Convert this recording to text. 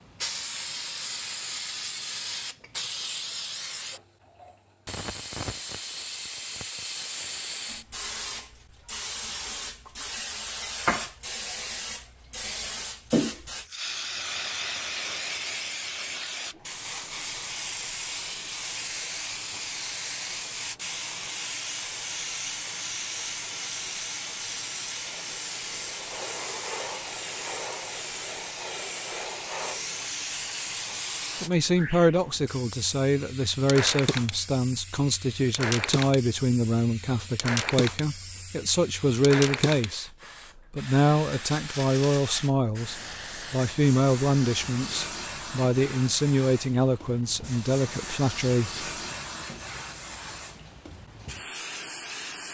It may seem paradoxical to say that this very circumstance constituted a tie between the Roman Catholic and the Quaker, yet such was really the case. But now, attacked by royal smiles, by female blandishments, by the insinuating eloquence and delicate flattery